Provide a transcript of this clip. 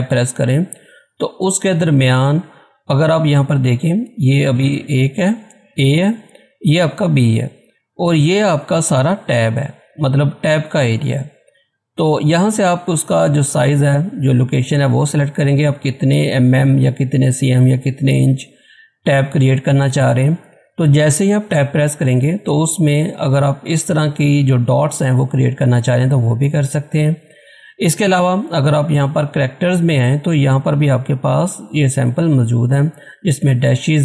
Press करें तो उसके दरमियान अगर आप यहाँ पर देखें, ये अभी एक है, ए है, ये आपका बी है और ये आपका सारा टैब है, मतलब टैब का एरिया है। तो यहाँ से आप उसका जो साइज़ है, जो लोकेशन है वो सिलेक्ट करेंगे, आप कितने mm या कितने cm या कितने इंच टैब क्रिएट करना चाह रहे हैं। तो जैसे ही आप टैब प्रेस करेंगे तो उसमें अगर आप इस तरह की जो डॉट्स हैं वो क्रिएट करना चाह रहे हैं तो वो भी कर सकते हैं। इसके अलावा अगर आप यहाँ पर करैक्टर्स में हैं तो यहाँ पर भी आपके पास ये सैंपल मौजूद हैं जिसमें डैशेस